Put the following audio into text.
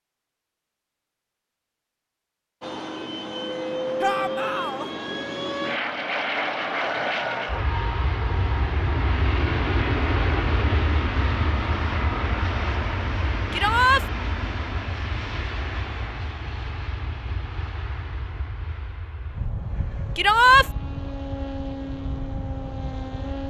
Come on! Get off! Get off!